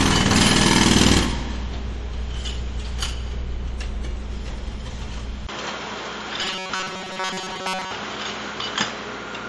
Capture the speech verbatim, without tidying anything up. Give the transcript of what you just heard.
(no speech)